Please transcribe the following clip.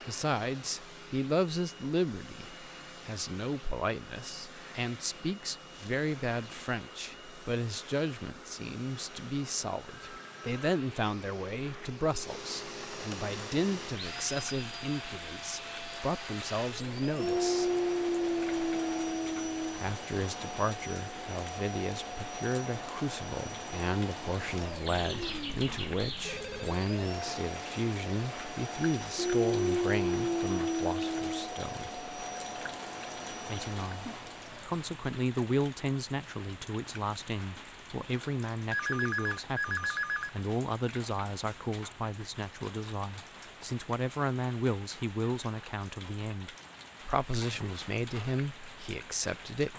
Besides, he loves his liberty, has no politeness, and speaks very bad French, but his judgment seems to be solid." They then found their way to Brussels, and by dint of excessive impudence brought themselves into notice. After his departure, Helvetius procured a crucible and a portion of lead, into which, when in a state of fusion, he threw the stolen grain from the philosopher's stone. 89. Consequently the will tends naturally to its last end, for every man naturally wills happiness, and all other desires are caused by this natural desire, since whatever a man wills, he wills on account of the end. The proposition was made to him, he accepted it